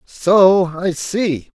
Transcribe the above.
So, I see.